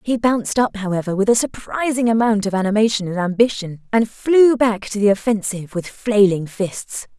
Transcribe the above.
He bounced up, however, with a surprising amount of animation and ambition, and flew back to the offensive with flailing fists.